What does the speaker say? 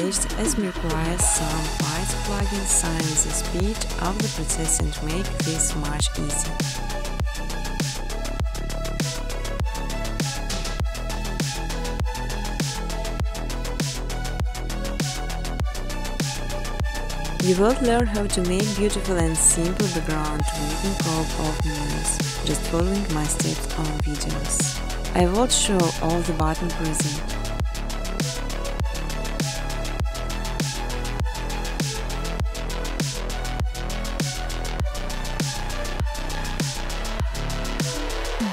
as requires some Python plugins so the speed of the processing make this much easier. You will learn how to make beautiful and simple background with the help of menus, just following my steps on videos. I will show all the buttons present.